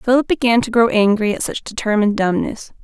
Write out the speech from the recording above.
Philip began to grow angry at such determined dumbness.